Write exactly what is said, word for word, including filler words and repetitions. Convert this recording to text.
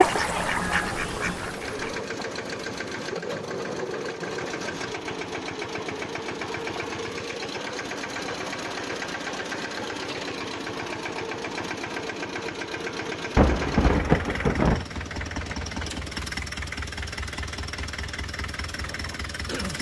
(no speech)